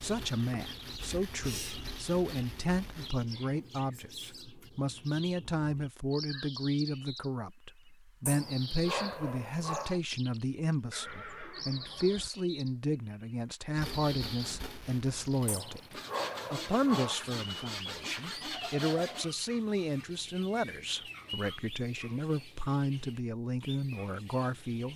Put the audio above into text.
Such a man, so true, so intent upon great objects, must many a time have thwarted the greed of the corrupt, been impatient with the hesitation of the imbecile, and fiercely indignant against half-heartedness and disloyalty. Upon this firm foundation, it erects a seemly interest in letters. A reputation never pined to be a Lincoln or a Garfield,